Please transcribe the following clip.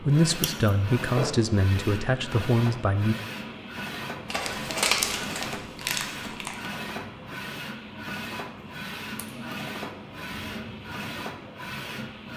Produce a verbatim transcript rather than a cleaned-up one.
When this was done, he caused his men to attach the horns by means